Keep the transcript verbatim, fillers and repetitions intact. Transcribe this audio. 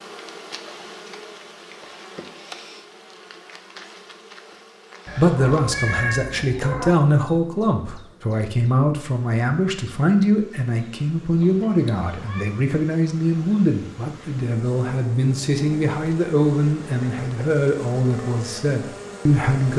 But the rascal has actually cut down a whole clump. So I came out from my ambush to find you, and I came upon your bodyguard, and they recognized me and wounded me. But the devil had been sitting behind the oven and had heard all that was said. You had